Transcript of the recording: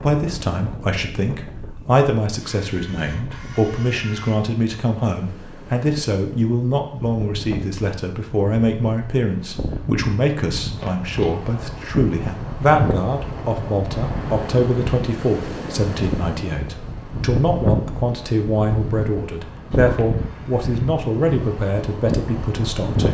By this time, I should think, either my successor is named, or permission is granted me to come home, and if so, you will not long receive this letter before I make my appearance, which will make us, I am sure, both truly happy. Vanguard, off Malta, October the 24th, 1798. Shall not want the quantity of wine or bread ordered, therefore what is not already prepared had better be put a stop to.